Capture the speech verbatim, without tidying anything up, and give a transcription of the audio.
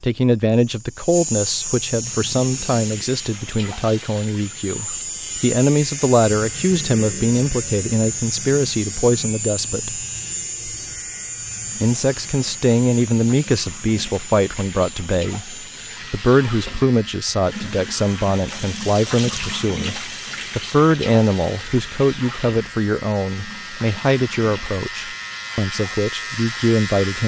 taking advantage of the coldness which had for some time existed between the Taiko and Rikyū. The enemies of the latter accused him of being implicated in a conspiracy to poison the despot. Insects can sting, and even the meekest of beasts will fight when brought to bay. The bird whose plumage is sought to deck some bonnet can fly from its pursuer. The furred animal, whose coat you covet for your own, may hide at your approach, of which Rikyū invited him